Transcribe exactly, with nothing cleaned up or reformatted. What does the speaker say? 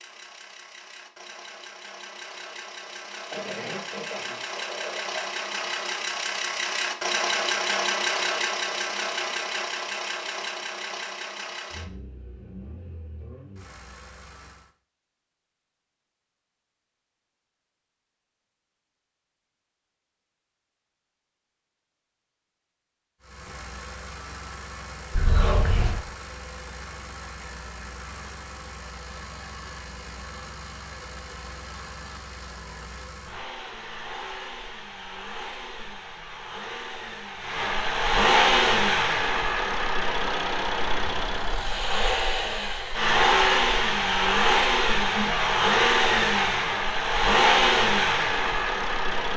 (no speech)